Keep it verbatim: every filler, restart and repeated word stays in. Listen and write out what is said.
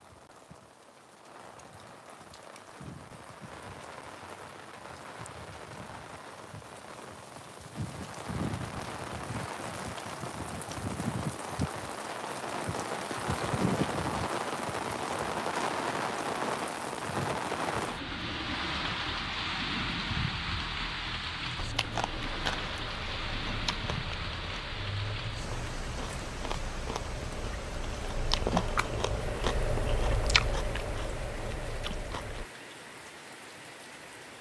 (no speech)